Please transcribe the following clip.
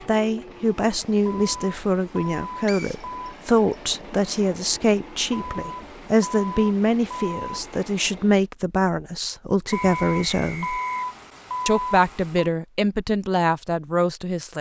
They who best knew Mr. Furugunyakoru thought that he had escaped cheaply, as there had been many fears that he should make the Baroness altogether his own. Choked back the bitter, impotent laugh that rose to his lips.